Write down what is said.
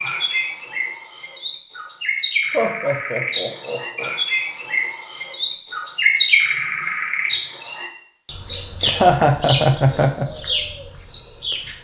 (no speech)